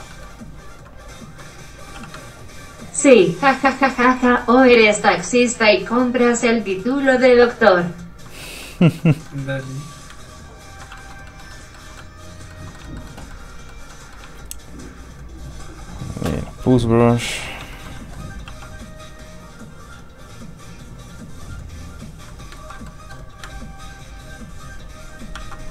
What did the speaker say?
Sí, jajajaja, o eres taxista y compras el título de doctor. Dale. Push brush.